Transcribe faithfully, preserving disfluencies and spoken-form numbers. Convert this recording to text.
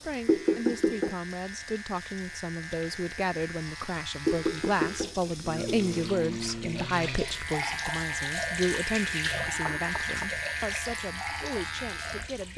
Frank and his three comrades stood talking with some of those who had gathered when the crash of broken glass, followed by angry words in the high-pitched voice of the miser, drew attention to the scene of action. That was such a bully chance to get a